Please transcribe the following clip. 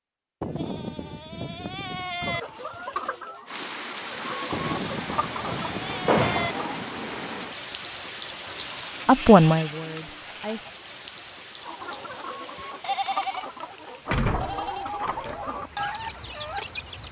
Upon my word, I